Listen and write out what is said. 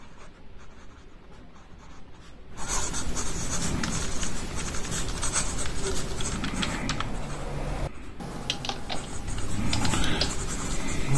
(no speech)